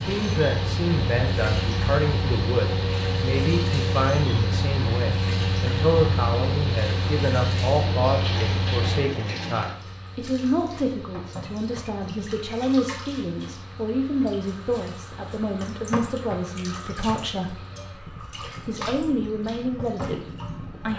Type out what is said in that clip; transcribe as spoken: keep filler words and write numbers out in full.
Seeing, ben- seeing Ben Gunn returning to the wood may be confined in the same way, until the colony has given up all thought and forsaken its hive. It is not difficult to understand Mister Challoner's feelings, or even those of Boris, at the moment of Mister Brotherson's departure. His only remaining relative, I